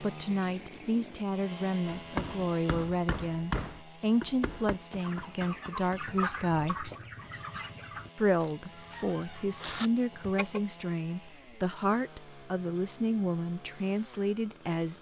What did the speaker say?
But tonight, these tattered remnants of glory were red again, ancient bloodstains against the dark blue sky. Thrilled forth his tender caressing strain, the heart of the listening woman translated as